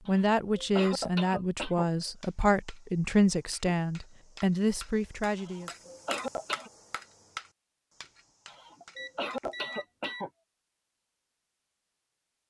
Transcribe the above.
when that which is and that which was apart intrinsic stand, and this brief tragedy of